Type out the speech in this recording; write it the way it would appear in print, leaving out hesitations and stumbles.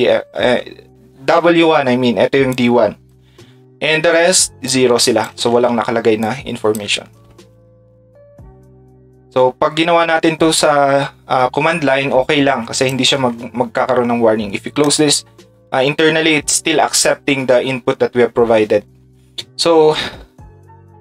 W1, I mean, ito yung D1. And the rest, 0 sila. So, walang nakalagay na information. So, pag ginawa natin to sa command line, okay lang kasi hindi siya magkakaroon ng warning. If you close this, internally, it's still accepting the input that we have provided. So,